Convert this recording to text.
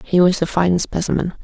He was a fine specimen.